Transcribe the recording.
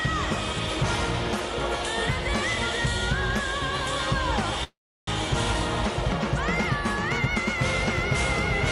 (no speech)